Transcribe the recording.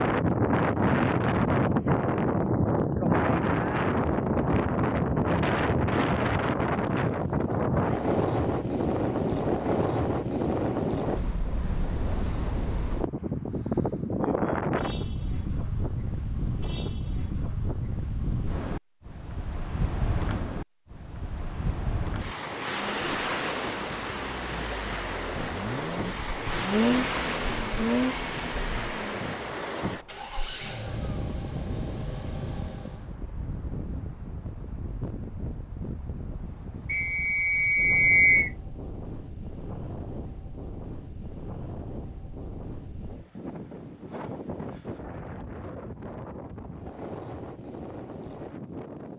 (no speech)